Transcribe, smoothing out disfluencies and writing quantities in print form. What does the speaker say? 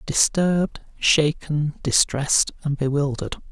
disturbed, shaken, distressed, and bewildered.